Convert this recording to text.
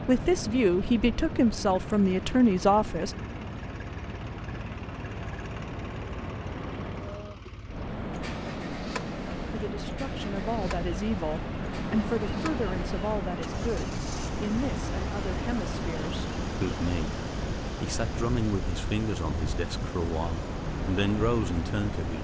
With this view, he betook himself from the attorney's office for the destruction of all that is evil, and for the furtherance of all that is good, in this and other hemispheres. Good me. He sat drumming with his fingers on his desk for a while, and then rose and turned to me.